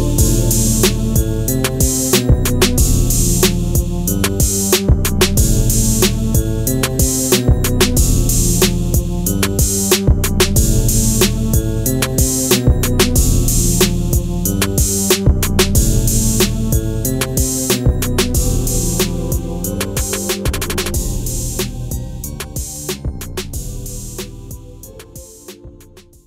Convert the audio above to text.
(no speech)